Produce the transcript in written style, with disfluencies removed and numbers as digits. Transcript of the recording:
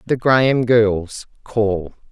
The Graham Girls Call.